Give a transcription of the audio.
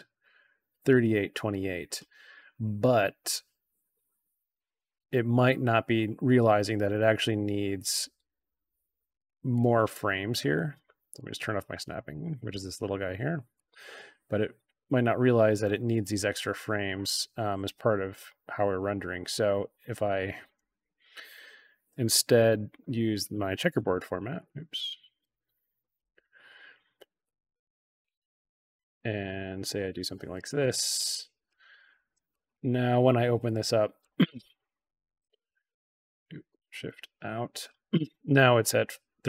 3828, but it might not be realizing that it actually needs more frames here. Let me just turn off my snapping, which is this little guy here. But it might not realize that it needs these extra frames as part of how we're rendering. So if I instead use my checkerboard format, and say I do something like this. Now when I open this up, shift out, now it's at